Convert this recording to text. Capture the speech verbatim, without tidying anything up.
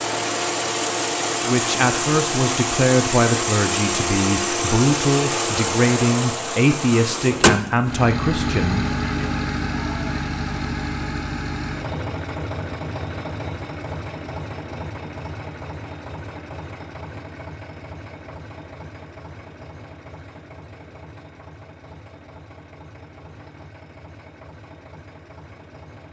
which at first was declared by the clergy to be brutal, degrading, atheistic and anti-Christian,